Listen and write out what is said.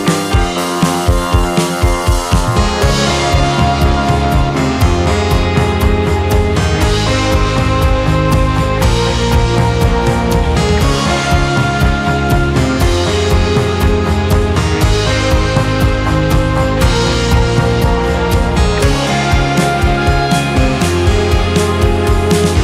(no speech)